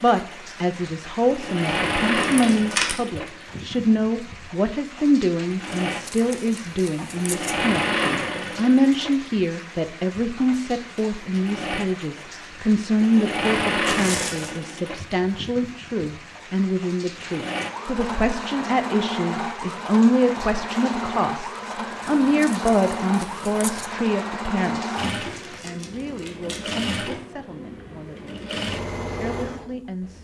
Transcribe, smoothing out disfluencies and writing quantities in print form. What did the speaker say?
But as it is wholesome that the parsimonious public should know what has been doing and still is doing in this connection, I mention here that everything set forth in these pages concerning the Court of Chancery is substantially true and within the truth. For the question at issue is only a question of costs, a mere bud on the forest tree of the parent, and really will come to a settlement one of these, carelessly and